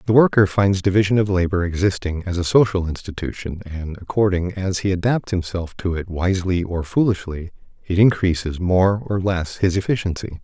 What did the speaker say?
The worker finds division of labor existing as a social institution, and according as he adapts himself to it wisely or foolishly, it increases more or less his efficiency.